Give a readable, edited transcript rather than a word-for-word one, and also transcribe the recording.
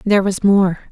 There was more.